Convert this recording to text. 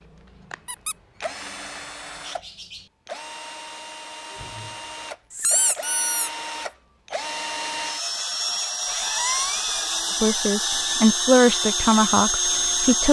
Horses and flourished their tomahawks. He took